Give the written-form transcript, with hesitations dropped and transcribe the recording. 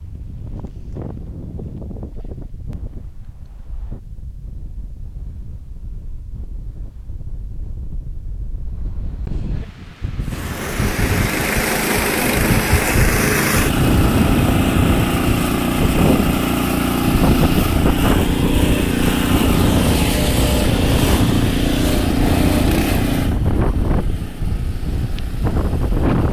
(no speech)